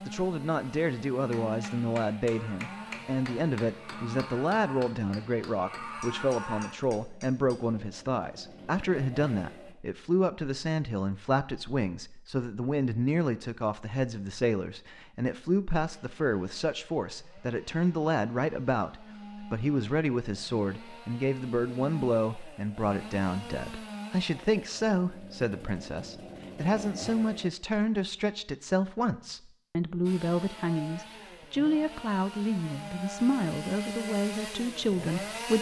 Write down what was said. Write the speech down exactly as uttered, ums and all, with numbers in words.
The troll did not dare to do otherwise than the lad bade him, and the end of it was that the lad rolled down a great rock, which fell upon the troll and broke one of his thighs. After it had done that, it flew up to the sandhill and flapped its wings, so that the wind nearly took off the heads of the sailors, and it flew past the fir with such force that it turned the lad right about. But he was ready with his sword, and gave the bird one blow, and brought it down dead. "I should think so," said the princess. "It hasn't so much as turned or stretched itself once." And blue velvet hangings, Julia Cloud lingered and smiled over the way her two children would